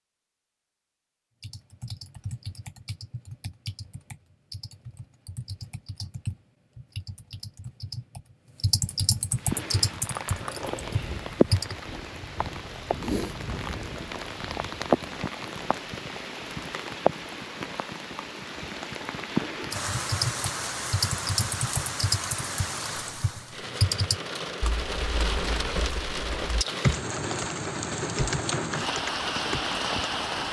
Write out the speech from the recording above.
(no speech)